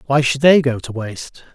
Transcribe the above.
Why should they go to waste?